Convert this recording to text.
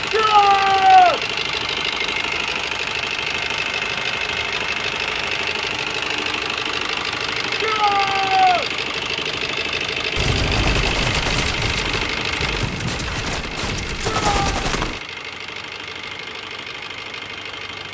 (no speech)